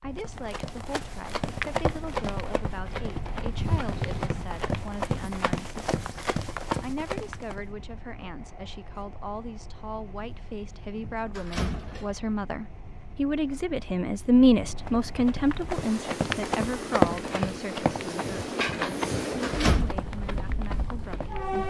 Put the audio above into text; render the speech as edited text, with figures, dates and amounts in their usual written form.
I disliked the whole tribe, except a little girl of about 8, a child, it was said, of one of the unmarried sisters. I never discovered which of her aunts, as she called all these tall, white-faced, heavy-browed women, was her mother. He would exhibit him as the meanest, most contemptible insect that ever crawled on the surface of the earth. He made him a mathematical brother, and